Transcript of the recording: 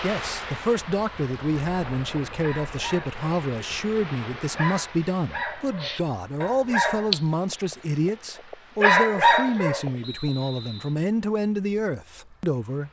Yes, the first doctor that we had when she was carried off the ship at Havre assured me that this must be done. Good God, are all these fellows monstrous idiots? Or is there a freemasonry between all of them from end to end of the earth? Over